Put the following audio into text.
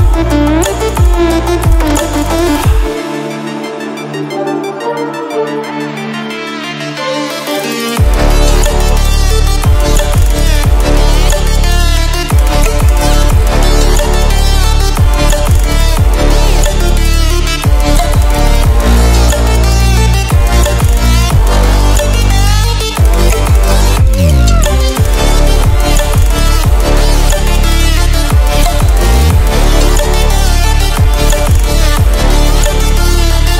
(no speech)